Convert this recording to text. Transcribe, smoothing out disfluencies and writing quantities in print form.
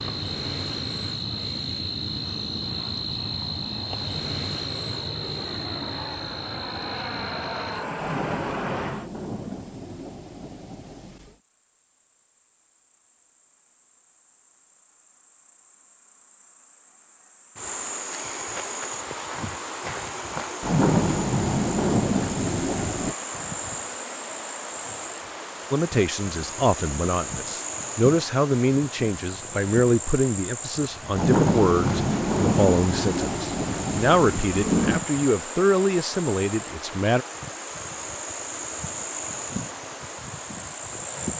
Limitations is often monotonous. Notice how the meaning changes by merely putting the emphasis on different words in the following sentence. Now repeat it after you have thoroughly assimilated its matter.